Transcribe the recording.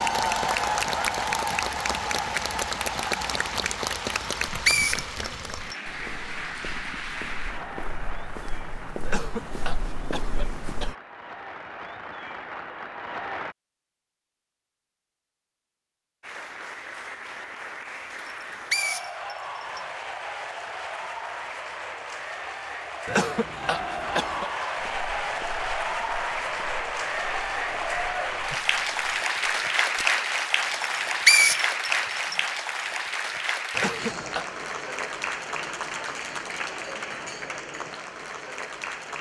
(no speech)